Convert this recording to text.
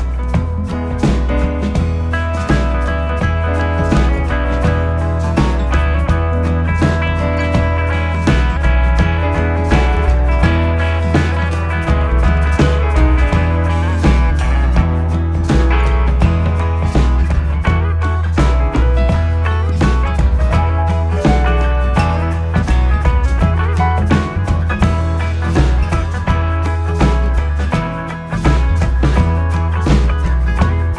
(no speech)